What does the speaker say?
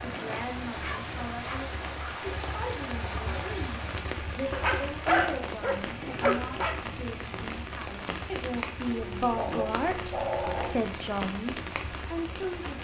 Bogart, said John.